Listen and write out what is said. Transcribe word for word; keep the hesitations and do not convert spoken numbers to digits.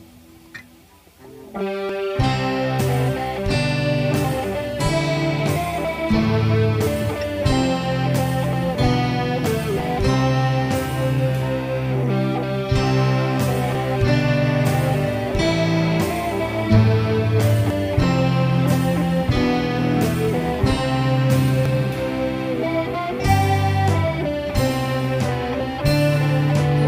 (no speech)